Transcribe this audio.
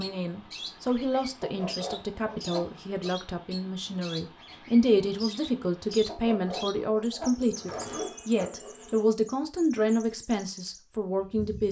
in, so he lost the interest of the capital he had locked up in machinery. Indeed, it was difficult to get payment for the orders completed. Yet there was the constant drain of expenses for working the business.